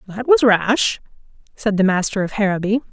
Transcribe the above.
"That was rash," said the master of Harrowby.